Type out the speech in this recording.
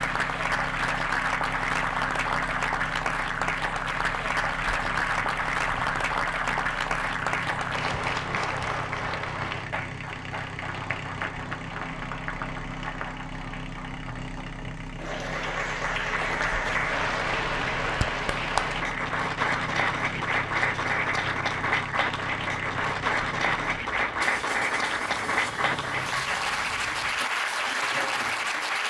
(no speech)